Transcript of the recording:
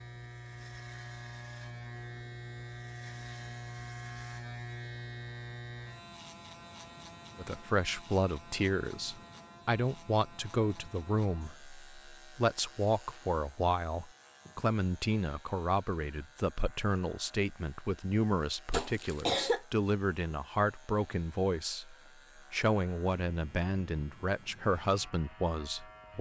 With a fresh flood of tears. I don't want to go to the room. Let's walk for a while. Clementina corroborated the paternal statement with numerous particulars delivered in a heartbroken voice, showing what an abandoned wretch her husband was.